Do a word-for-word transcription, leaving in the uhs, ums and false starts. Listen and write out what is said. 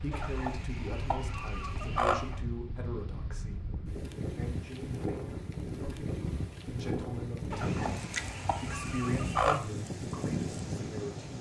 He carried to the utmost height his aversion to heterodoxy, and genuinely, the gentleman of the temple experienced from him the greatest severity.